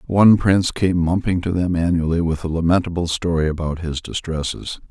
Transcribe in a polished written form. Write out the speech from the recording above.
One prince came mumping to them annually with a lamentable story about his distresses.